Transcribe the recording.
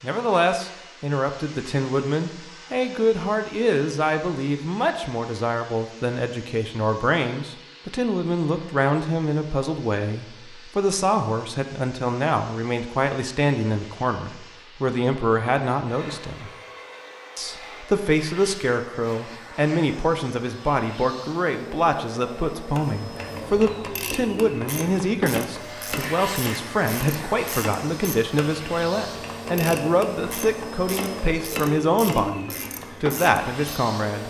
"Nevertheless," interrupted the Tin Woodman, "a good heart is, I believe, much more desirable than education or brains." The Tin Woodman looked round him in a puzzled way, for the Sawhorse had until now remained quietly standing in the corner, where the Emperor had not noticed him. The face of the Scarecrow and many portions of his body bore great blotches of Putz's foaming, for the Tin Woodman, in his eagerness to welcome his friend, had quite forgotten the condition of his toilette, and had rubbed the thick coating of paste from his own body to that of his comrade.